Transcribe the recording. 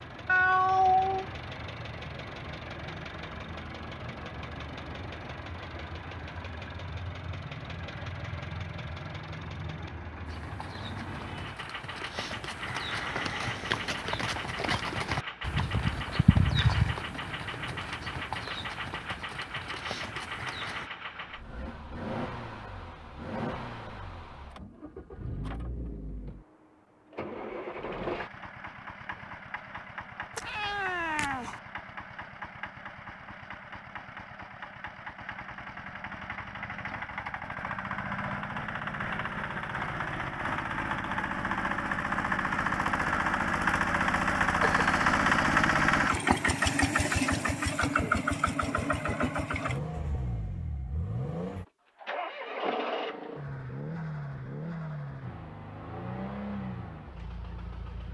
(no speech)